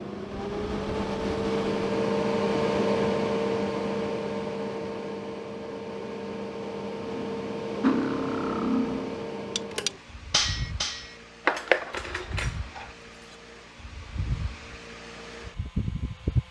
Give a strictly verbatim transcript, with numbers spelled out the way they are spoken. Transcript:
(no speech)